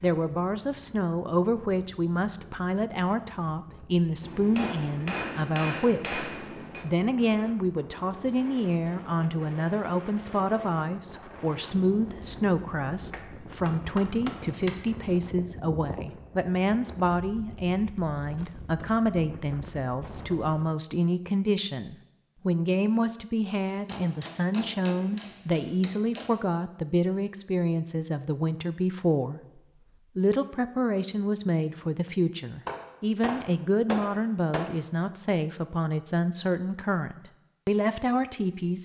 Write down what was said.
There were bars of snow over which we must pilot our top in the spoon end of our whip. Then again we would toss it in the air onto another open spot of ice or smooth snow crust from 20 to 50 paces away. But man's body and mind accommodate themselves to almost any condition. When game was to be had and the sun shone, they easily forgot the bitter experiences of the winter before. Little preparation was made for the future. Even a good modern boat is not safe upon its uncertain current. We left our teepees